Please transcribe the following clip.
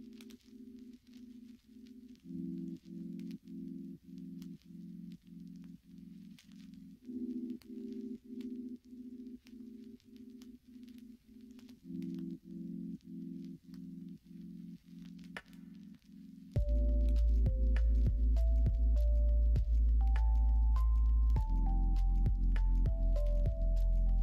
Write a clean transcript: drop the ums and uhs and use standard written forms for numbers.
(no speech)